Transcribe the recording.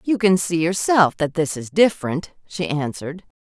"You can see yourself that this is different," she answered.